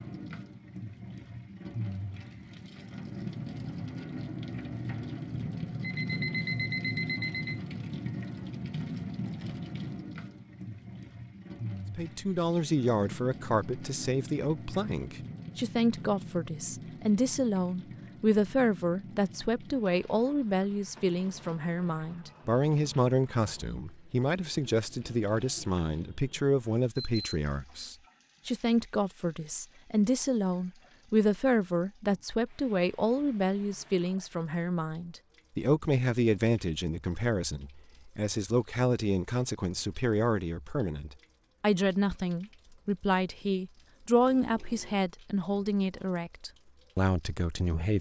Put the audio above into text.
Paid $2 a yard for a carpet to save the oak plank. She thanked God for this, and this alone, with a fervor that swept away all rebellious feelings from her mind. Barring his modern costume, he might have suggested to the artist's mind a picture of one of the patriarchs. She thanked God for this, and this alone, with a fervor that swept away all rebellious feelings from her mind. The oak may have the advantage in the comparison, as his locality and consequent superiority are permanent. I dread nothing, replied he, drawing up his head and holding it erect. Allowed to go to New Haven.